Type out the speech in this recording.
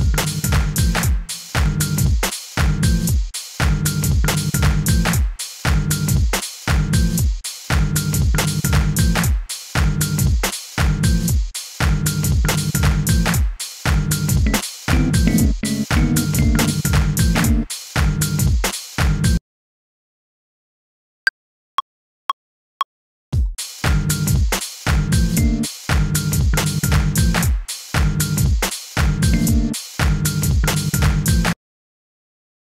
(no speech)